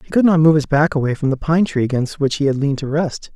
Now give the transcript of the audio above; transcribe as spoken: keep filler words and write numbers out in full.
He could not move his back away from the pine tree against which he had leaned to rest.